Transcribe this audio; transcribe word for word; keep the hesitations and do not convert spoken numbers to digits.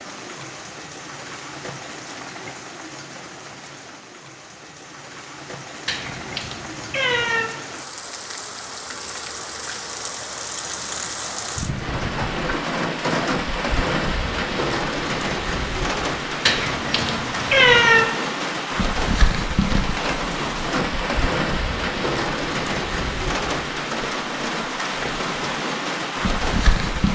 (no speech)